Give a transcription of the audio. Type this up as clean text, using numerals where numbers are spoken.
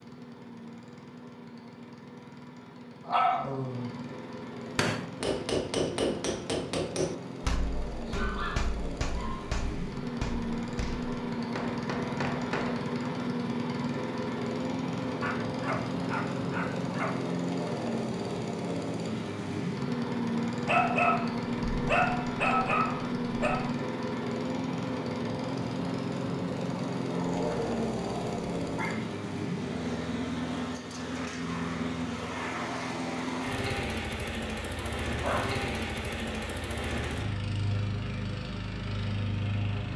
(no speech)